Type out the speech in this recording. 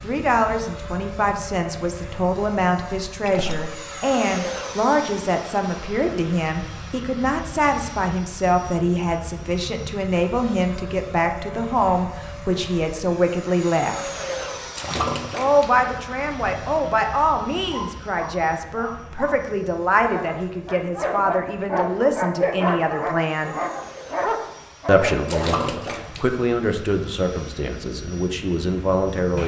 $3.25 was the total amount of his treasure, and, large as that sum appeared to him, he could not satisfy himself that he had sufficient to enable him to get back to the home which he had so wickedly left. "Oh, by the tramway! Oh, by all means!" cried Jasper, perfectly delighted that he could get his father even to listen to any other plan. Quickly understood the circumstances in which he was involuntarily